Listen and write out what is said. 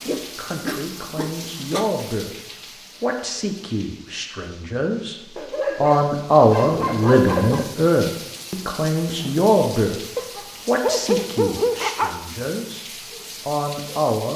Your country claims your birth. What seek ye, strangers, on our living earth? It claims your birth. What seek ye, strangers, on our